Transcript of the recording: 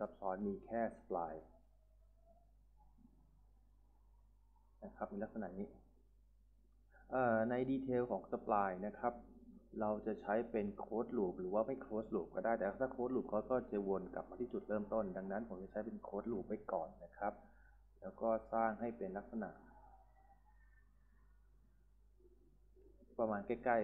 ซับซ้อนมีแค่สปลายนะครับในลักษณะนี้ในดีเทลของสปลายนะครับเราจะใช้เป็นโค้ดลูปหรือว่าไม่โค้ดลูปก็ได้แต่ถ้าโค้ดลูปเขาก็จะวนกลับมาที่จุดเริ่มต้นดังนั้นผมจะใช้เป็นโค้ดลูปไว้ก่อนนะครับแล้วก็สร้างให้เป็นลักษณะประมาณใกล้